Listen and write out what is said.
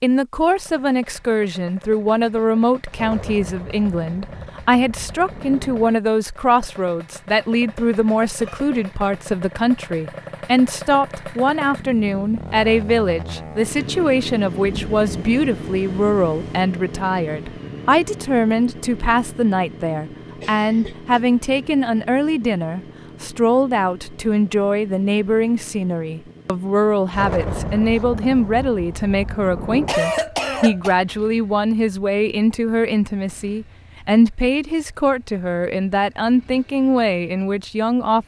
In the course of an excursion through one of the remote counties of England, I had struck into one of those crossroads that lead through the more secluded parts of the country, and stopped one afternoon at a village, the situation of which was beautifully rural and retired. I determined to pass the night there, and, having taken an early dinner, strolled out to enjoy the neighboring scenery. Of rural habits enabled him readily to make her acquaintance. He gradually won his way into her intimacy, and paid his court to her in that unthinking way in which young